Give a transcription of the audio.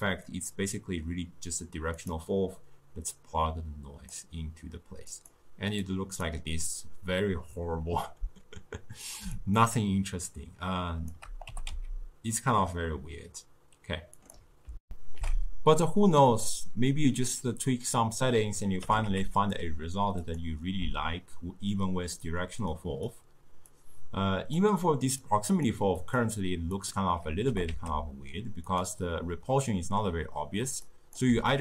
fact, it's basically really just a directional fourth. Let's plug the noise into the place. And it looks like this, very horrible. Nothing interesting. It's kind of very weird. Okay. But who knows, maybe you just tweak some settings and you finally find a result that you really like, even with directional fourth. Even for this proximity fourth, currently it looks kind of a little bit kind of weird because the repulsion is not very obvious. So you either